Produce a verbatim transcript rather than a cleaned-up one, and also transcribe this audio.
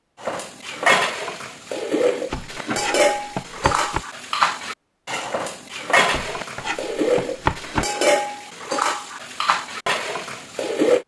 (no speech)